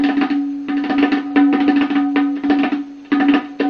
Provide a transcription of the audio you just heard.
(no speech)